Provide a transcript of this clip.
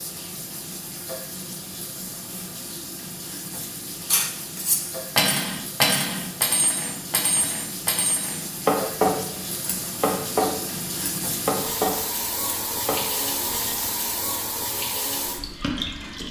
(no speech)